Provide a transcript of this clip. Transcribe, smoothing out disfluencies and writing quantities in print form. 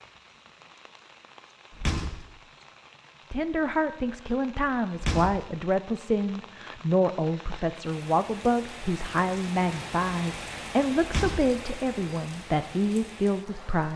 Tender heart thinks killing time is quite a dreadful sin, nor old Professor Wogglebug, who's highly magnified, and looks so big to everyone that he is filled with pride.